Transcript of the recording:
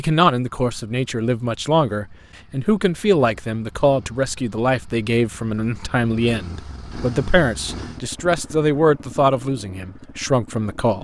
cannot in the course of nature live much longer, and who can feel like them the call to rescue the life they gave from an untimely end? But the parents, distressed though they were at the thought of losing him, shrunk from the call.